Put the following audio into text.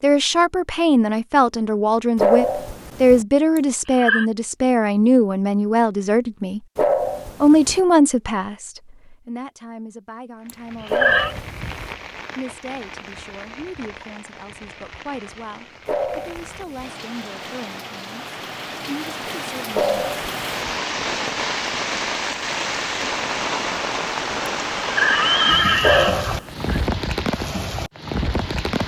There is sharper pain than I felt under Waldron's whip. There is bitterer despair than the despair I knew when Manuel deserted me. Only 2 months have passed, and that time is a bygone time already. Miss Day, to be sure, knew the appearance of Elsie's book quite as well, but there was still less danger of her influence, and he was pretty certain of it.